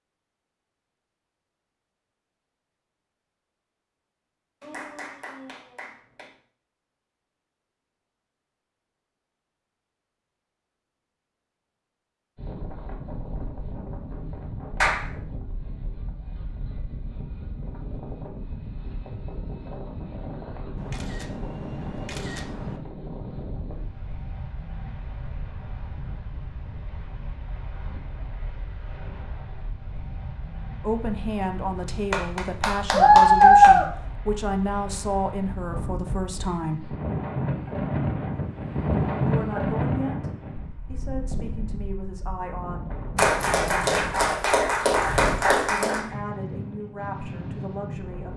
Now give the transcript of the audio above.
Open hand on the table with a passionate resolution, which I now saw in her for the first time. "You are not going yet?" he said, speaking to me with his eye on. He then added a new rapture to the luxury of